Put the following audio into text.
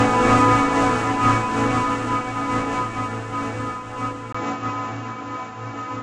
(no speech)